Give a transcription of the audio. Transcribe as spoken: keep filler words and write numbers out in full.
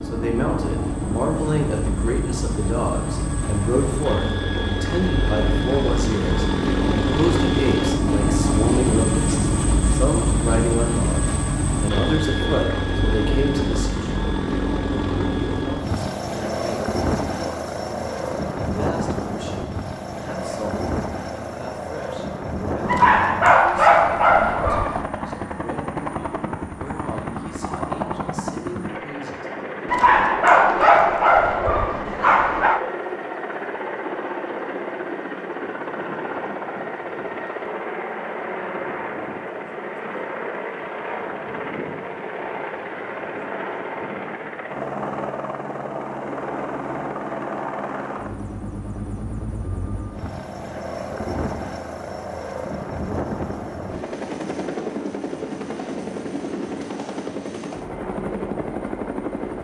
So they mounted, marveling at the greatness of the dogs, and rode forth, tended by the four wazirs, and closed the gates like swarming locusts, some riding on dogs, and others afoot, till they came to the sea.